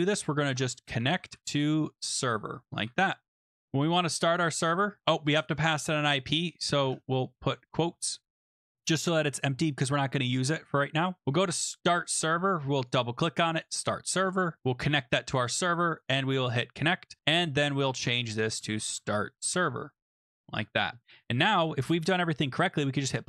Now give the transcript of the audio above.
this, we're going to just connect to server like that. When we want to start our server, we have to pass it an IP. So we'll put quotes just so that it's empty because we're not going to use it for right now. We'll go to start server. We'll double click on it, start server. We'll connect that to our server and we will hit connect. And then we'll change this to start server like that. And now if we've done everything correctly, we can just hit